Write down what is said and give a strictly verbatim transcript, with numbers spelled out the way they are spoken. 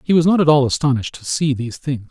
He was not at all astonished to see these things.